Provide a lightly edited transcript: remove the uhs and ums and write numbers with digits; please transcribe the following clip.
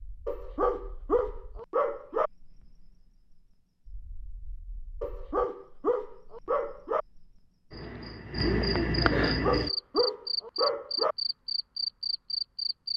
(no speech)